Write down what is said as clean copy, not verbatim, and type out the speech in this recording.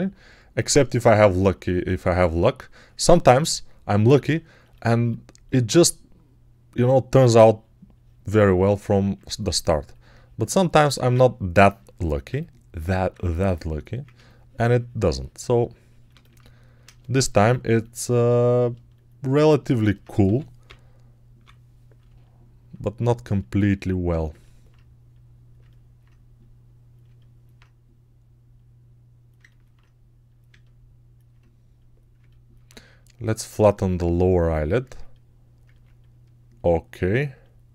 except if I have luck. Sometimes I'm lucky and it just, you know, turns out very well from the start. But sometimes I'm not that lucky, that lucky, and it doesn't. So this time it's relatively cool, but not completely well. Let's flatten the lower eyelid. Okay.